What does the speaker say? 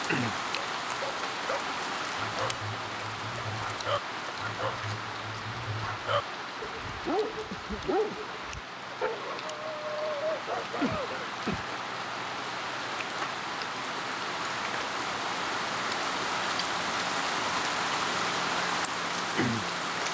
(no speech)